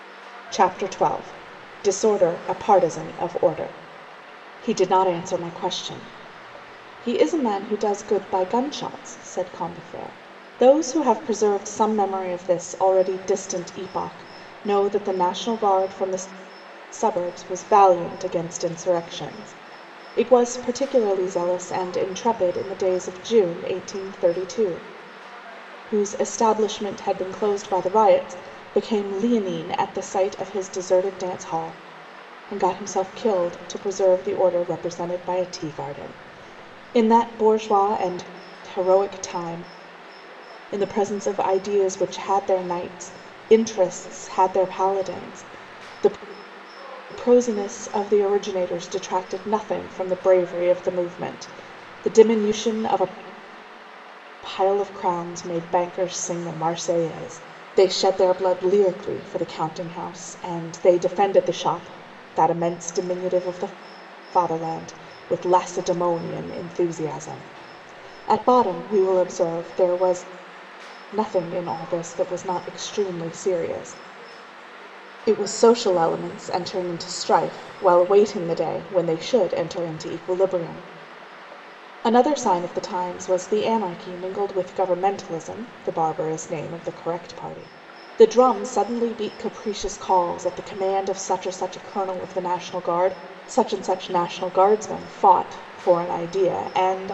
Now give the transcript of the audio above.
Chapter 12. Disorder a Partisan of Order. He did not answer my question. "He is a man who does good by gunshots," said Combeferre. "Those who have preserved some memory of this already distant epoch know that the National Guard from the suburbs was valiant against insurrections. It was particularly zealous and intrepid in the days of June 1832, whose establishment had been closed by the riots, became leonine at the sight of his deserted dance hall, and got himself killed to preserve the order represented by a tea garden. In that bourgeois and heroic time, in the presence of ideas which had their knights, interests had their paladins, the prosiness of the originators detracted nothing from the bravery of the movement. The diminution of a pile of crowns made bankers sing the Marseillaise. They shed their blood lyrically for the counting-house, and they defended the shop, that immense diminutive of the fatherland, with Lacedaemonian enthusiasm. At bottom, we will observe, there was nothing in all this that was not extremely serious. It was social elements entering into strife, while awaiting the day when they should enter into equilibrium. Another sign of the times was the anarchy mingled with governmentalism, the barbarous name of the correct party. The drum suddenly beat capricious calls at the command of such or such a colonel of the National Guard. Such and such National Guardsmen fought for an idea, and